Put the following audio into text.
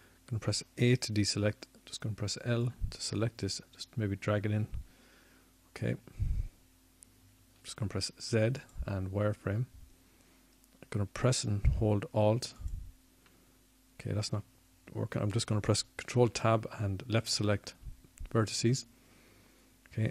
I'm going to press A to deselect. I'm just going to press L to select this. Just maybe drag it in. Okay. I'm just going to press Z and wireframe. I'm going to press and hold Alt. Okay, that's not working. I'm just going to press Control Tab and left select vertices. Okay,